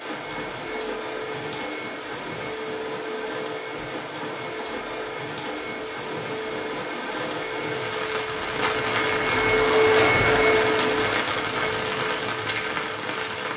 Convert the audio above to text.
(no speech)